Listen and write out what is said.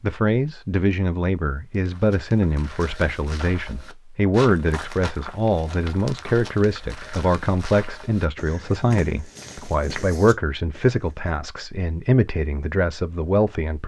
The phrase division of labor is but a synonym for specialization, a word that expresses all that is most characteristic of our complex industrial society, caused by workers in physical tasks in imitating the dress of the wealthy and